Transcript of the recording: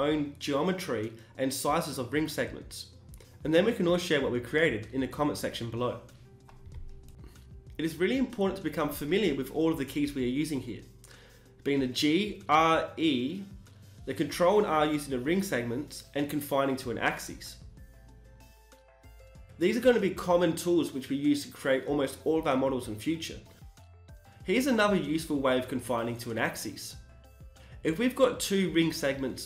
own geometry and sizes of ring segments. And then we can all share what we created in the comment section below. It is really important to become familiar with all of the keys we are using here, being the G, R, E, the Control and R using the ring segments, and confining to an axis. These are going to be common tools which we use to create almost all of our models in future. Here's another useful way of confining to an axis. If we've got two ring segments